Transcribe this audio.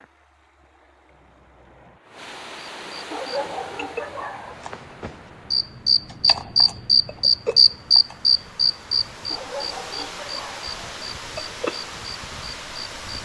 (no speech)